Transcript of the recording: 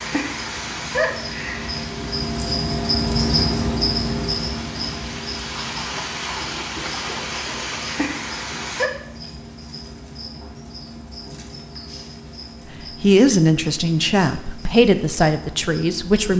He is an interesting chap. Hated the sight of the trees, which